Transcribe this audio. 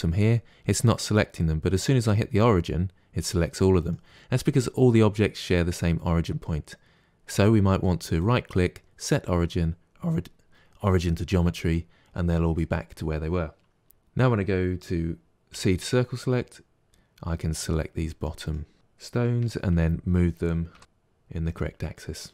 from here, it's not selecting them, but as soon as I hit the origin, it selects all of them. That's because all the objects share the same origin point. So we might want to right click, set origin, origin to geometry, and they'll all be back to where they were. Now when I go to seed circle select, I can select these bottom stones and then move them in the correct axis.